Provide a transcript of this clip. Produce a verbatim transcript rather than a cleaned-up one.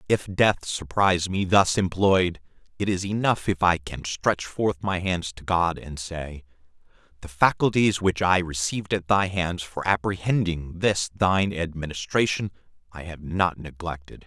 If death surprise me thus employed, it is enough if I can stretch forth my hands to God and say, The faculties which I received at thy hands for apprehending this thine administration I have not neglected.